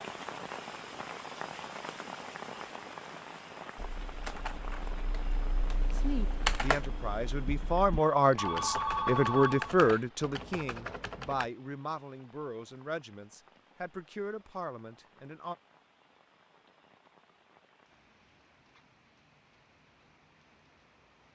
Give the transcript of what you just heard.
Sleep. The enterprise would be far more arduous if it were deferred till the king, by remodeling boroughs and regiments, had procured a parliament and an army.